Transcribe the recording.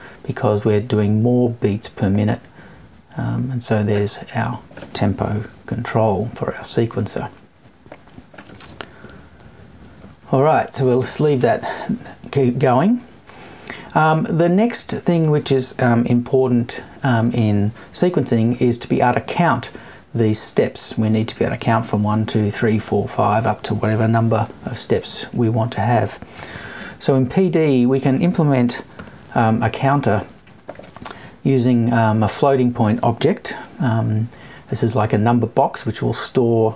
because we're doing more beats per minute, and so there's our tempo control for our sequencer. Alright, so we'll just leave that keep going. The next thing which is important in sequencing is to be able to count these steps. We need to be able to count from 1, 2, 3, 4, 5 up to whatever number of steps we want to have. So in PD we can implement a counter using a floating point object. This is like a number box which will store